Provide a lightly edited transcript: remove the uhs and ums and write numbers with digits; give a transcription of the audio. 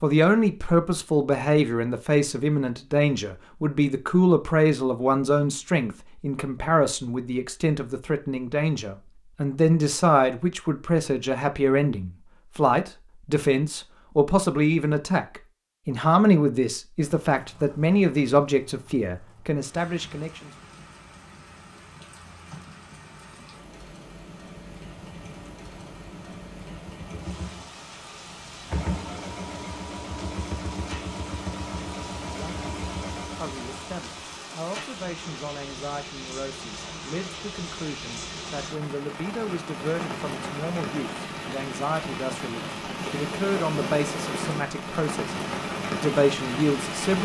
For the only purposeful behavior in the face of imminent danger would be the cool appraisal of one's own strength in comparison with the extent of the threatening danger, and then decide which would presage a happier ending: flight, defense, or possibly even attack. In harmony with this is the fact that many of these objects of fear can establish connections. Our observations on anxiety neuroses led to the conclusion that when the libido was diverted from its normal use and anxiety thus released, it occurred on the basis of somatic processes. Activation yields several